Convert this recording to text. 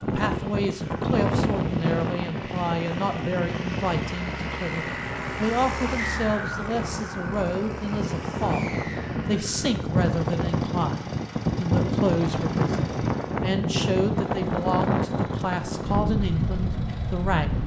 Pathways of cliffs ordinarily inviting to footing, they offer themselves less as a road than as a fall; they sink rather than incline, when no clothes were visible, and showed that they belonged to the class called in England the ragged.